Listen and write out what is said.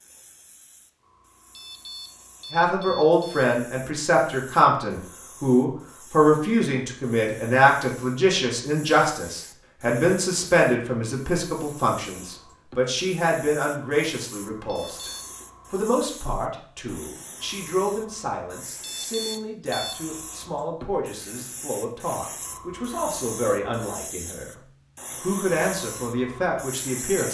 Half of her old friend and preceptor Compton, who, for refusing to commit an act of flagitious injustice, had been suspended from his episcopal functions, but she had been ungraciously repulsed. For the most part, too, she drove in silence, seemingly deaf to Smaller Porges's flow of talk, which was also very unlike in her. Who could answer for the effect which the appearance